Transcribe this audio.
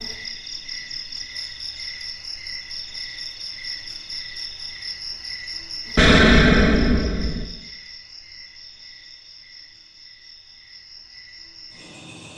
(no speech)